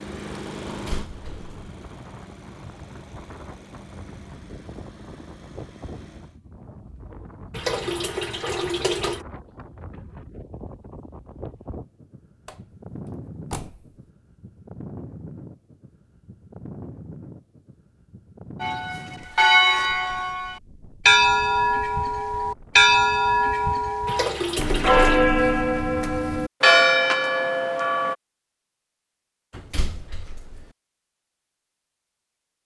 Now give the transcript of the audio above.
(no speech)